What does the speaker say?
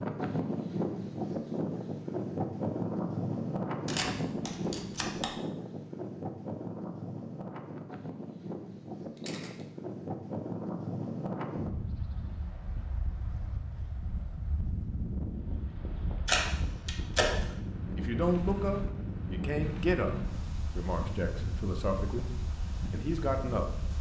If you don't look up, you can't get up, remarks Jackson philosophically, and he's gotten up.